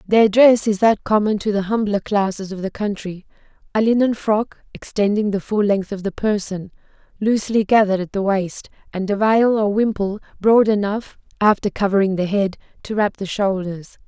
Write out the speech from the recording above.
Their dress is that common to the humbler classes of the country, a linen frock extending the full length of the person, loosely gathered at the waist, and a veil or wimple broad enough, after covering the head, to wrap the shoulders.